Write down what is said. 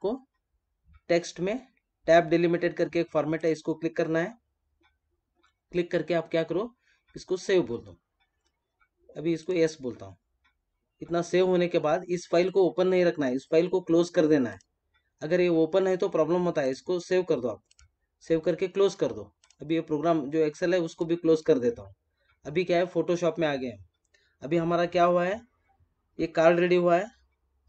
आपको टेक्स्ट में tab delimited करके एक फॉर्मेट है, इसको क्लिक करना है। क्लिक करके आप क्या करो, इसको सेव बोल दो। अभी इसको यस बोलता हूँ। इतना सेव होने के बाद इस फाइल को ओपन नहीं रखना है, इस फाइल को क्लोज कर देना है। अगर ये ओपन है तो प्रॉब्लम होता है, इसको सेव कर दो आप। सेव करके क्लोज कर दो। अभी ये प्रोग्राम जो एक्सेल है उसको भी क्लोज कर देता हूँ। अभी क्या है, फोटोशॉप में आ गए हैं। अभी हमारा क्या हुआ है, ये कार्ड रेडी हुआ है।